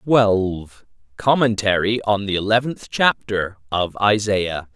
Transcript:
12. Commentary on the 11th chapter of Isaiah.